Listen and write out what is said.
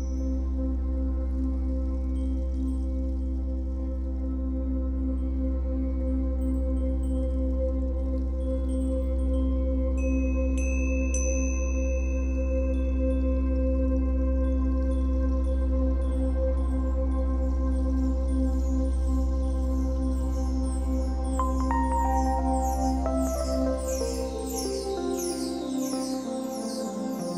(no speech)